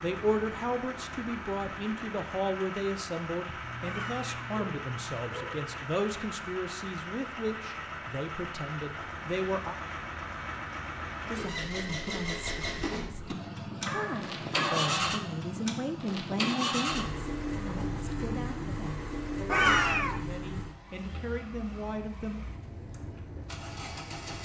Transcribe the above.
They ordered halberds to be brought into the hall where they assembled, and thus armed themselves against those conspiracies with which they pretended they were Hi, there's the ladies in waiting playing their games. Let's get after them. Many, and carried them wide of them